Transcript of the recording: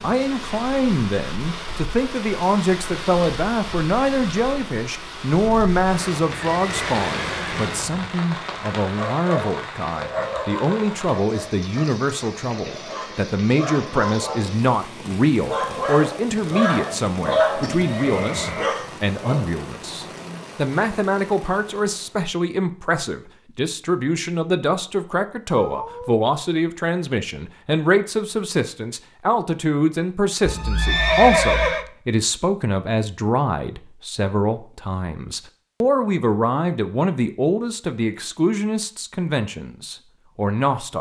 I incline, then, to think that the objects that fell at Bath were neither jellyfish nor masses of frog spawn, but something of a larval kind. The only trouble is the universal trouble, that the major premise is not real, or is intermediate somewhere between realness and unrealness. The mathematical parts are especially impressive. Distribution of the dust of Krakatoa, velocity of transmission, and rates of subsidence, altitudes, and persistency. Also, it is spoken of as dried several times. Or we've arrived at one of the oldest of the exclusionists' conventions, or Nostoc.